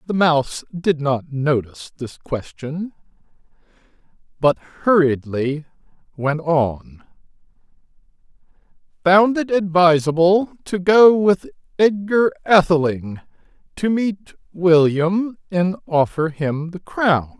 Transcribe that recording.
The mouse did not notice this question, but hurriedly went on. Found it advisable to go with Edgar Atheling to meet William and offer him the crown.